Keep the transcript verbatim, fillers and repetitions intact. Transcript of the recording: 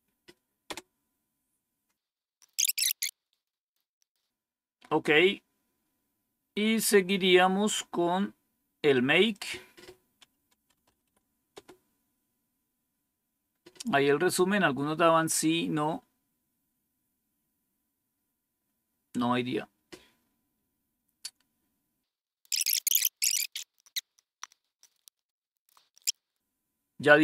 Ok. Y seguiríamos con el make. Ahí el resumen, algunos daban sí, no. No iría. Ya